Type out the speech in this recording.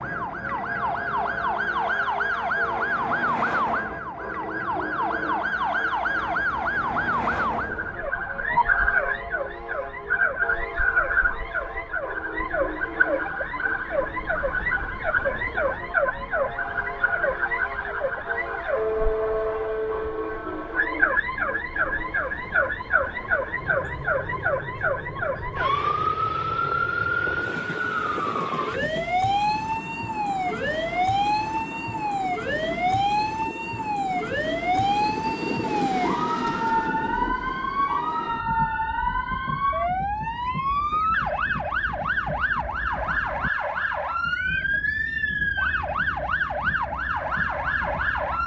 (no speech)